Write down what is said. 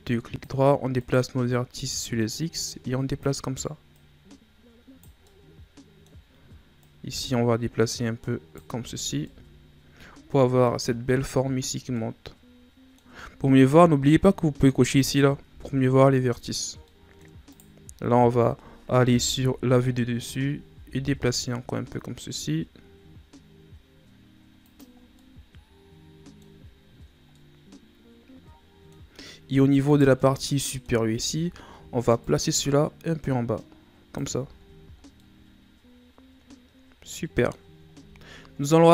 Du clic droit, on déplace nos vertices sur les X et on déplace comme ça. Ici, on va déplacer un peu comme ceci pour avoir cette belle forme ici qui monte. Pour mieux voir, n'oubliez pas que vous pouvez cocher ici là pour mieux voir les vertices. Là, on va aller sur la vue de dessus et déplacer encore un peu comme ceci. Et au niveau de la partie supérieure ici, on va placer celui-là un peu en bas, comme ça. Super. Nous allons